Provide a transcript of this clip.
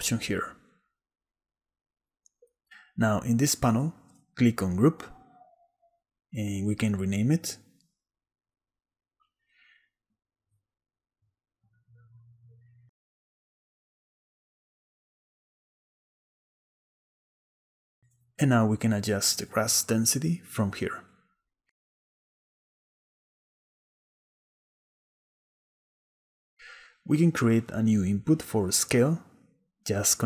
option here. Now in this panel, click on group and we can rename it. And now we can adjust the grass density from here. We can create a new input for scale, just